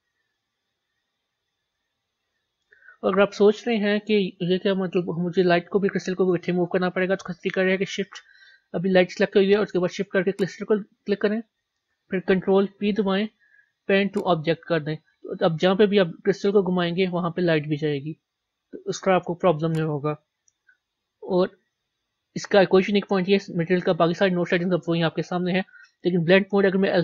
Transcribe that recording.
अगर आप सोच रहे हैं कि ये क्या मतलब मुझे लाइट को भी क्रिस्टल को भी इकट्ठे मूव करना पड़ेगा, तो खस्ती कर रहे हैं कि शिफ्ट, अभी लाइट सेलेक्ट हुई है और उसके बाद शिफ्ट करके क्रिस्टल को क्लिक करें, फिर कंट्रोल P दबाएं, पेन टू ऑब्जेक्ट कर दें। तो अब जहाँ पे भी आप क्रिस्टल को घुमाएंगे वहाँ पे लाइट भी जाएगी, तो उसका आपको प्रॉब्लम नहीं होगा। और इसका कोई यूनिक पॉइंट ये मटेरियल का बाकी सारे नोड सेटिंग्स अब वही आपके सामने है, लेकिन ब्लेंड मोड अगर मैं